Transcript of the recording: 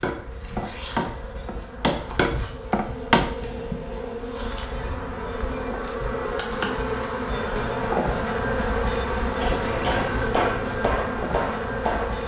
(no speech)